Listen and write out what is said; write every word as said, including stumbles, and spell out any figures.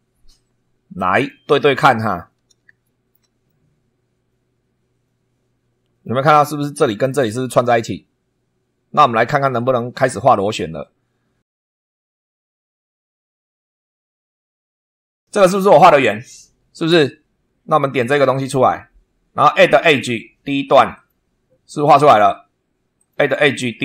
来对对看哈，有没有看到是不是这里跟这里是不是串在一起？那我们来看看能不能开始画螺旋了。这个是不是我画的圆？是不是？那我们点这个东西出来，然后 add edge 第一段是不是画出来了 ？add edge